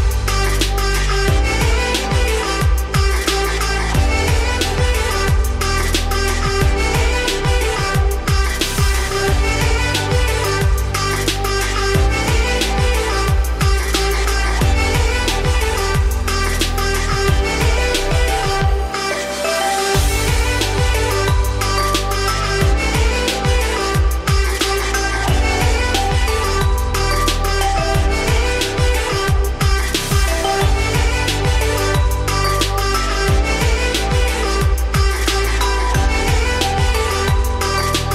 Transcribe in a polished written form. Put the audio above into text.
(no speech)